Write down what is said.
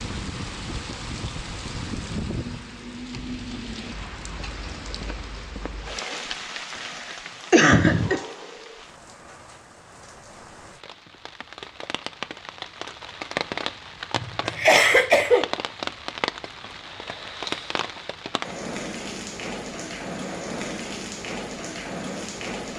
(no speech)